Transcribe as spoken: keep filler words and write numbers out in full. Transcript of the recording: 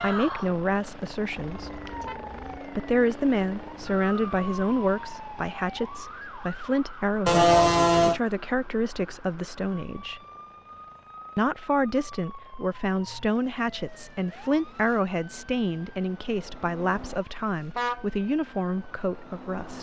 I make no rash assertions, but there is the man, surrounded by his own works, by hatchets, by flint arrowheads, which are the characteristics of the Stone Age. Not far distant were found stone hatchets and flint arrowheads stained and encased by lapse of time with a uniform coat of rust.